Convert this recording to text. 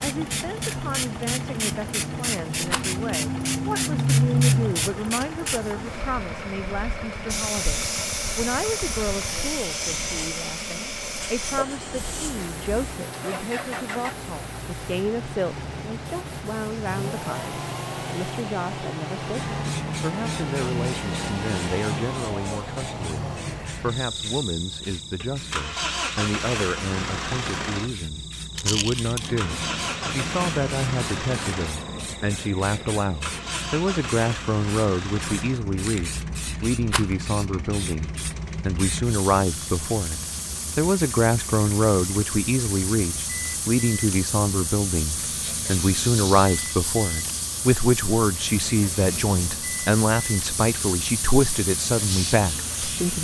As he spent upon advancing Rebecca's plans in every way, what was Amelia do but remind her brother of a promise made last Easter holiday? "When I was a girl at school," said she, laughing, "a promise that he, Joseph, would take her to Vauxhall." The skein of silk was just wound round the cottage. Mr. Josh had never spoken. Perhaps in their relations to men they are generally more trustworthy. Perhaps woman's is the juster, and the other an appointed illusion. It would not do. She saw that I had detected her, and she laughed aloud. There was a grass-grown road which we easily reached, leading to the sombre building, and we soon arrived before it. There was a grass-grown road which we easily reached, leading to the sombre building, and we soon arrived before it. With which words she seized that joint, and laughing spitefully, she twisted it suddenly back into